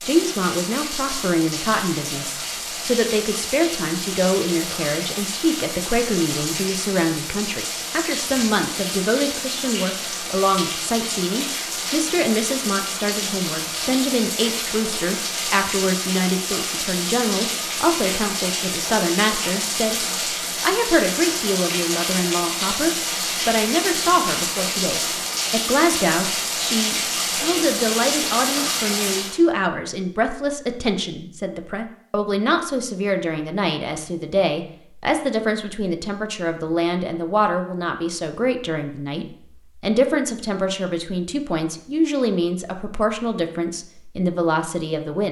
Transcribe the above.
Jamesmont was now prospering in the cotton business, so that they could spare time to go in their carriage and speak at the Quaker meetings in the surrounding country. After some months of devoted Christian work along with sightseeing, Mr. and Mrs. Mott started homeward. Benjamin H. Brewster, afterwards United States Attorney General, also counseled with the Southern master, said, "I have heard a great deal of your mother-in-law, Hopper, but I never saw her before today." At Glasgow, she held a delighted audience for nearly 2 hours in breathless attention, said the press. Probably not so severe during the night as through the day, as the difference between the temperature of the land and the water will not be so great during the night, and difference of temperature between 2 points usually means a proportional difference in the velocity of the wind.